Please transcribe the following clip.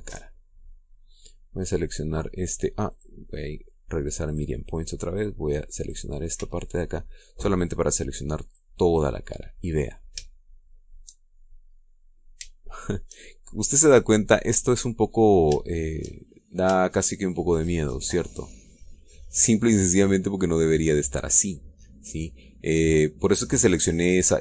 cara. Voy a seleccionar voy a regresar a Median Points otra vez. Voy a seleccionar esta parte de acá, solamente para seleccionar toda la cara. Y vea. Usted se da cuenta, esto es un poco, da casi que un poco de miedo, ¿cierto? Simple y sencillamente porque no debería de estar así, ¿sí? Por eso es que seleccioné